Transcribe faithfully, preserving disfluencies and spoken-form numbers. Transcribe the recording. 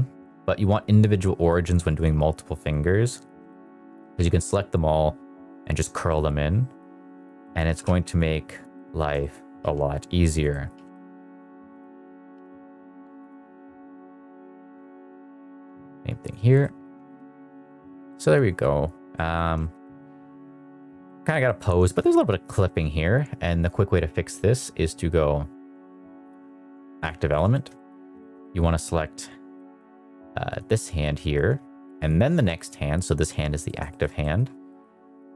but you want individual origins when doing multiple fingers, because you can select them all and just curl them in, and it's going to make life a lot easier. Same thing here. So there we go. Um, kind of got a pose, but there's a little bit of clipping here, and the quick way to fix this is to go active element. You want to select uh, this hand here, and then the next hand. So this hand is the active hand.